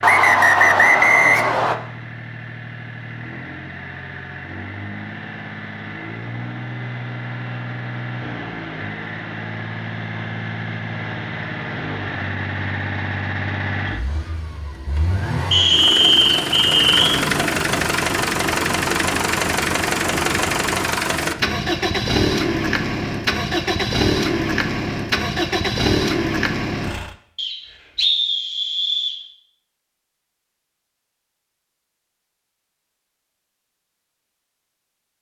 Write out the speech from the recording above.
(no speech)